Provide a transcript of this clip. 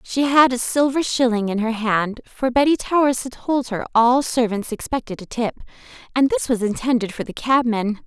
She had a silver shilling in her hand, for Betty Towers had told her all servants expected a tip, and this was intended for the cabman.